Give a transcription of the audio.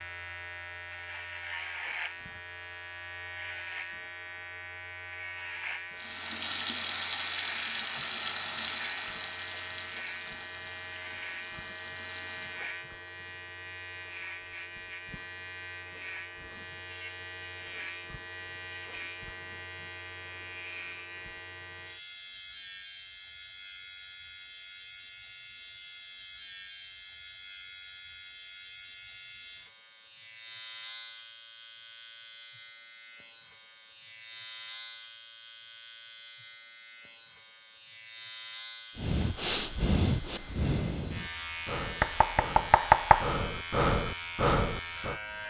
(no speech)